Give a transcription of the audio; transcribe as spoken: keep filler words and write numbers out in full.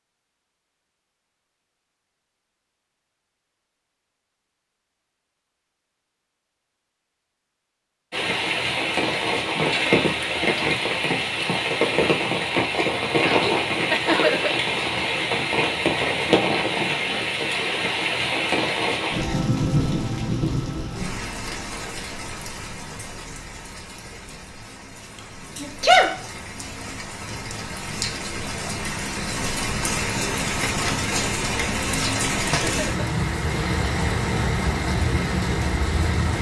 (no speech)